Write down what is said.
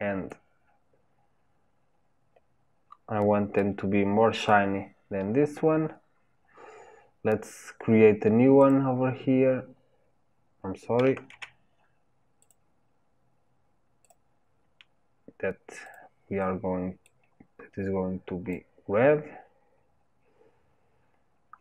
and I want them to be more shiny than this one. Let's create a new one over here. I'm sorry, that is going to be red.